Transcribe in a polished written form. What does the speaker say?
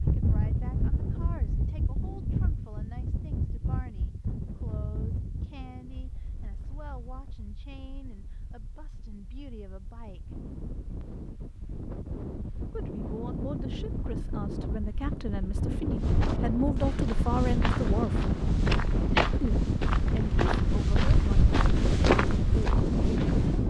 He could ride back on the cars and take a whole trunk full of nice things to Barney. Clothes, candy, and a swell watch and chain, and a bustin' beauty of a bike. Could we go on board the ship? Chris asked when the captain and Mr. Finney had moved off to the far end of the wharf. And Chris overheard one.